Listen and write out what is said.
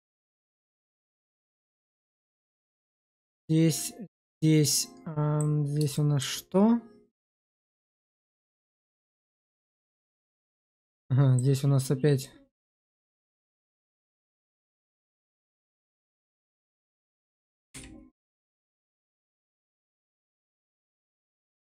Здесь у нас что? Ага, здесь у нас опять...